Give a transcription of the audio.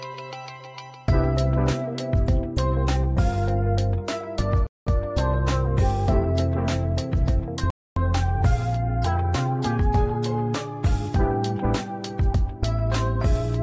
(no speech)